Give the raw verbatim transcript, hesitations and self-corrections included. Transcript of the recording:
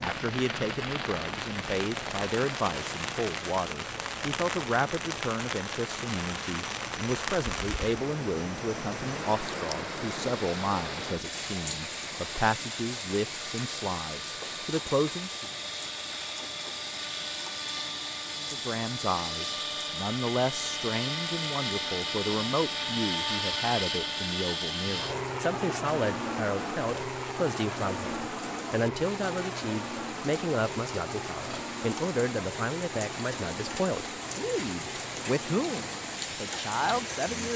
After he had taken their drugs and bathed by their advice in cold water, he felt a rapid return of interest and energy, and was presently able and willing to accompany Ostrog through several miles, as it seemed, of passages, lifts, and slides, to the closing Graham's eyes, none the less strange and wonderful for the remote view he had had of it in the oval mirror. Something solid, Harold felt, was due from him, and until that was achieved, making love must not be thought of, in order that the final effect might not be spoiled. Indeed? With whom? A child seven years